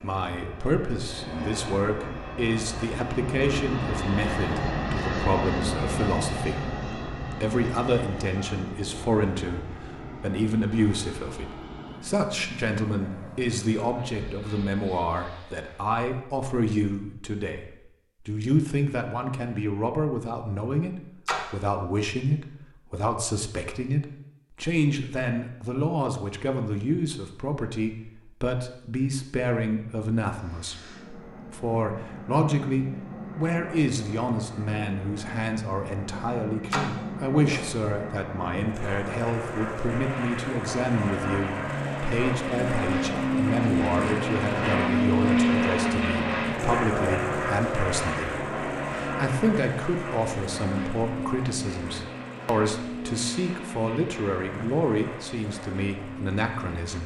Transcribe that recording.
My purpose in this work is the application of method to the problems of philosophy. Every other intention is foreign to, and even abusive of it. Such, gentlemen, is the object of the memoir that I offer you today. Do you think that one can be a robber without knowing it, without wishing it, without suspecting it? Change, then, the laws which govern the use of property, but be sparing of anathemas. For, logically, where is the honest man whose hands are entirely clean? I wish, sir, that my impaired health would permit me to examine with you, page by page, the memoir which you have done in order to address to me, publicly and personally. I think I could offer some important criticisms. Of course, to seek for literary glory seems to me an anachronism.